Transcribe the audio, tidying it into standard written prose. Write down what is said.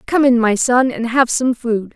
Come in, my son, and have some food.